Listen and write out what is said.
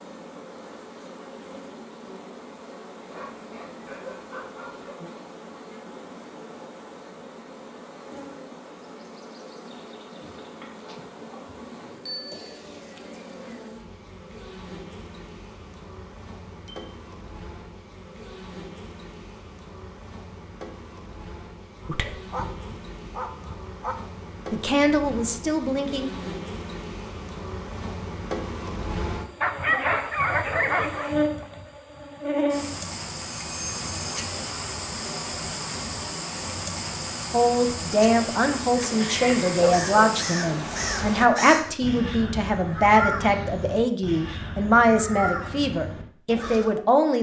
The candle was still blinking. Cold, damp, unwholesome chamber they had lodged him in, and how apt he would be to have a bad attack of ague and miasmatic fever, if they would only